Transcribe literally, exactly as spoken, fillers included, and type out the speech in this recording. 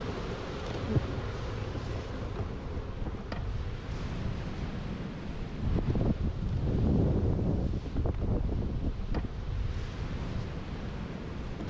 (no speech)